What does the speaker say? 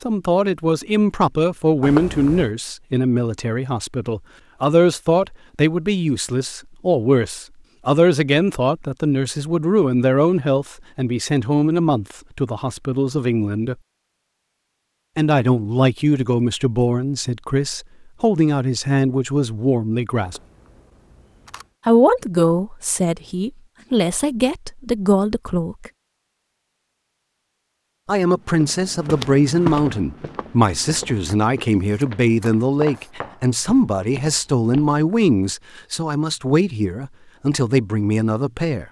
Some thought it was improper for women to nurse in a military hospital. Others thought they would be useless, or worse. Others again thought that the nurses would ruin their own health and be sent home in a month to the hospitals of England. "And I don't like you to go, Mr. Bourne," said Chris, holding out his hand, which was warmly grasped. "I won't go," said he, "unless I get the gold cloak." "I am a princess of the Brazen Mountain. My sisters and I came here to bathe in the lake, and somebody has stolen my wings, so I must wait here until they bring me another pair."